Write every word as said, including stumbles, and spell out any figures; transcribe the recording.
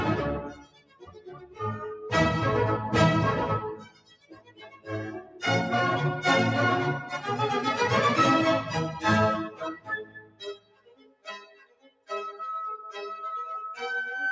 (no speech)